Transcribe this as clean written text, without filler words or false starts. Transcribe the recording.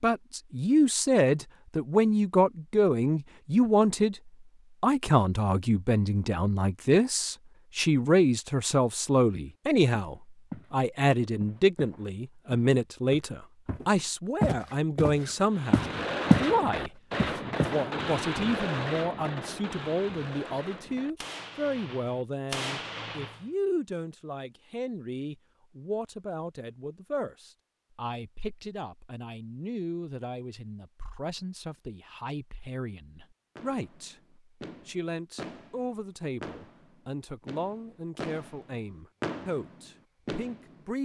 But you said that when you got going, you wanted— I can't argue bending down like this. She raised herself slowly. Anyhow, I added indignantly a minute later, I swear I'm going somehow. Why? Was it even more unsuitable than the other two? Very well then, if you don't like Henry, what about Edward I? I picked it up and I knew that I was in the presence of the Hyperion. Right. She leant over the table and took long and careful aim. Coat, pink